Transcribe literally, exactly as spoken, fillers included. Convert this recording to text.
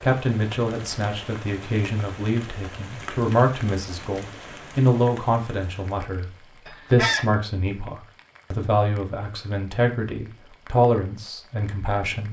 Captain Mitchell had snatched at the occasion of leave-taking to remark to Missus Gold, in a low confidential mutter, "This marks an epoch. The value of acts of integrity, tolerance, and compassion